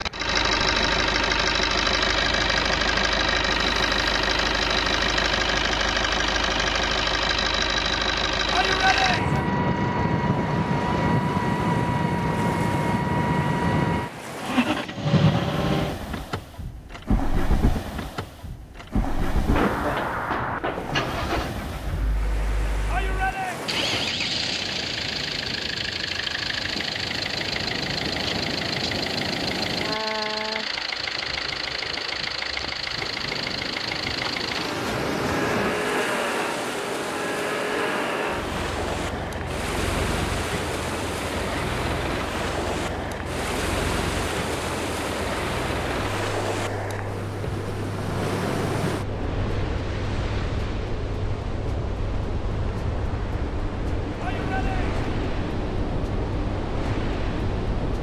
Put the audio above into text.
(no speech)